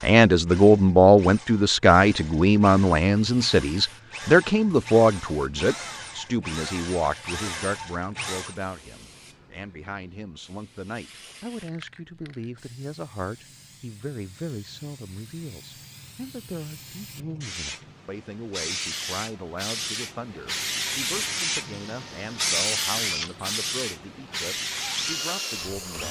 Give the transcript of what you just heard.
And as the golden ball went through the sky to gleam on lands and cities, there came the frog towards it, stooping as he walked with his dark brown cloak about him. And behind him slunk the knight. I would ask you to believe that he has a heart he very, very seldom reveals, and that there are deep wounds in it. Plaything away, she cried aloud to the thunder. She burst from Pegāna and fell howling upon the throat of the Eclipse. She dropped the golden